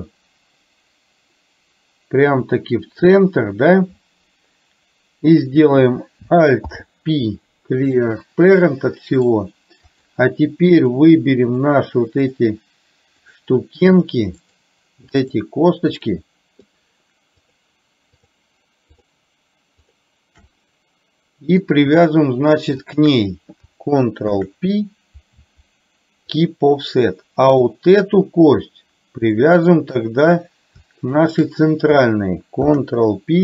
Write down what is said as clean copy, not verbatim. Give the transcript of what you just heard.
прям таки в центр, да, и сделаем Alt-P, Clear Parent от всего. А теперь выберем наши вот эти штукенки, эти косточки. И привязываем, значит, к ней Ctrl-P, Keep Offset. А вот эту кость привязываем тогда к нашей центральной Ctrl-P,